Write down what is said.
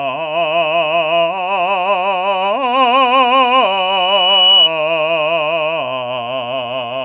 (no speech)